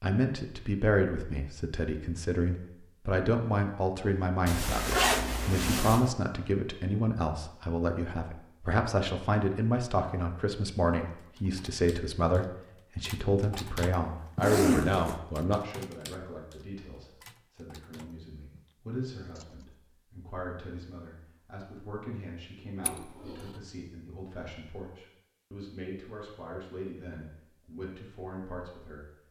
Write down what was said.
I meant it to be buried with me, said Teddy, considering, but I don't mind altering my mind about it. And if you promise not to give it to anyone else, I will let you have it. Perhaps I shall find it in my stocking on Christmas morning, he used to say to his mother, and she told him to pray on. I remember now, though I'm not sure that I recollect the details, said the Colonel musingly. What is her husband? Inquired Teddy's mother, as with work in hand she came out and took a seat in the old-fashioned porch. It was maid to our squire's lady then, and went to foreign parts with her,